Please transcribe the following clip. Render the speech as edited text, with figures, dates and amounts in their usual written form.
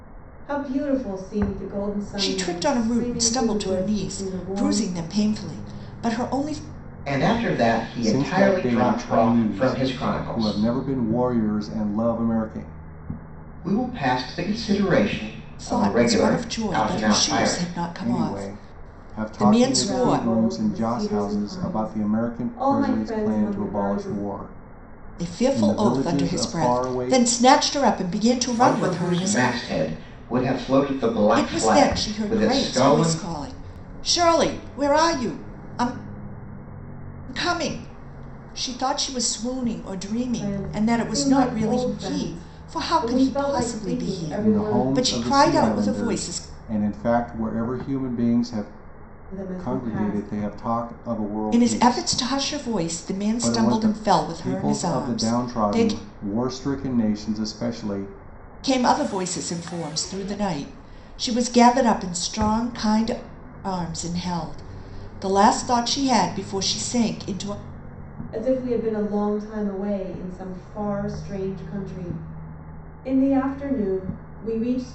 How beautiful seemed the golden sun. She tripped on a root and stumbled to her knees, bruising them painfully, but her only... And after that, he entirely dropped Roth from his chronicles. Who have never been warriors and love America. We will pass to the consideration of a regular of joy that her shoes had not come off. Have talked in the rooms and joss houses about the American president's plan to abolish war. A fearful oath under his breath, then snatched her up and began to run with her in his masthead would have floated the black flag. It was then she heard Graham's voice calling, "Shirley, where are you? I'm coming." She thought she was swooning or dreaming, and that it was not really he, for how could he possibly be here? But she cried out with her voice. And in fact, wherever human beings have congregated, they have talked of a world in his efforts to hush her voice, the man stumbled and fell with her in his arms. The downtrodden, war-stricken nations especially, came other voices and forms through the night. She was gathered up in strong, kind arms and held. The last thought she had before she sank into a... As if we had been a long time away in some far, strange country. In the afternoon, we reached